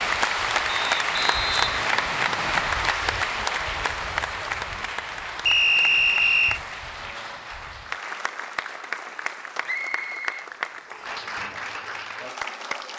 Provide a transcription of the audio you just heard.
(no speech)